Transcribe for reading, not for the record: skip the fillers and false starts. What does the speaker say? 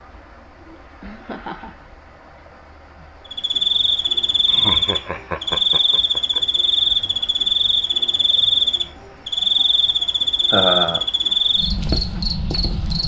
(no speech)